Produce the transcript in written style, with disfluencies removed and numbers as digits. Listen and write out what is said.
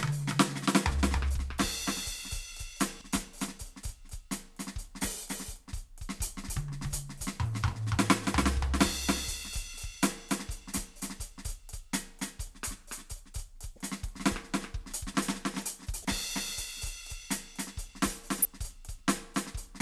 (no speech)